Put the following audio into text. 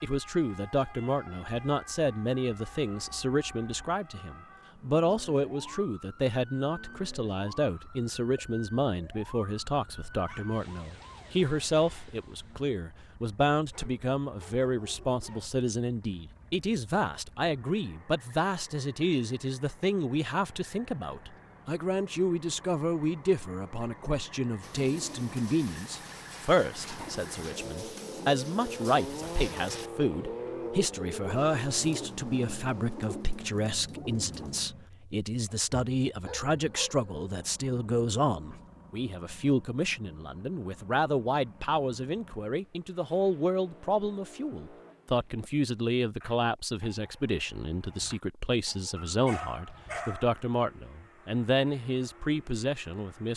It was true that Dr. Martineau had not said many of the things Sir Richmond described to him, but also it was true that they had not crystallized out in Sir Richmond's mind before his talks with Dr. Martineau. He herself, it was clear, was bound to become a very responsible citizen indeed. It is vast, I agree, but vast as it is the thing we have to think about. I grant you we discover we differ upon a question of taste and convenience. First, said Sir Richmond, as much right as a pig has to food. History for her has ceased to be a fabric of picturesque incidents. It is the study of a tragic struggle that still goes on. We have a fuel commission in London with rather wide powers of inquiry into the whole world problem of fuel. Thought confusedly of the collapse of his expedition into the secret places of his own heart with Dr. Martineau, and then his prepossession with Miss